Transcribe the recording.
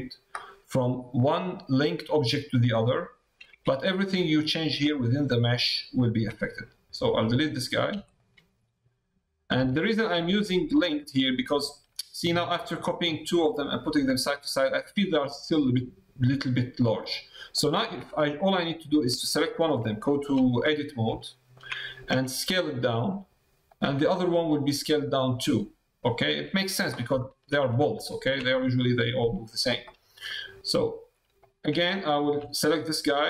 from one linked object to the other, but everything you change here within the mesh will be affected. So I'll delete this guy. And the reason I'm using linked here, because see now after copying two of them and putting them side to side, I feel they are still a little bit large. So now all I need to do is to select one of them, go to edit mode and scale it down, and the other one will be scaled down too. Okay, it makes sense because they are bolts. Okay, they all move the same. So again, I will select this guy